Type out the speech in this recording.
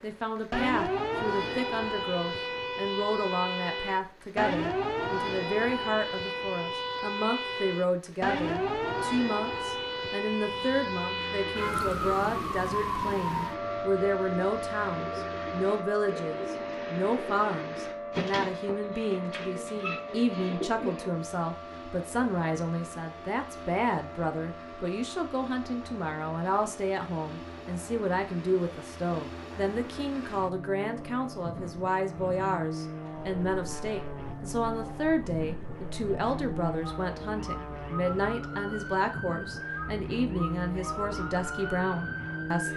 They found a path through the thick undergrowth and rode along that path together into the very heart of the forest. A month they rode together, 2 months, and in the 3rd month they came to a broad desert plain where there were no towns, no villages, no farms, and not a human being to be seen. Evening chuckled to himself, but Sunrise only said, "That's bad, brother, but you shall go hunting tomorrow, and I'll stay at home and see what I can do with the stove." Then the king called a grand council of his wise boyars and men of state, and so on the 3rd day the 2 elder brothers went hunting, midnight on his black horse, and evening on his horse of dusky brown.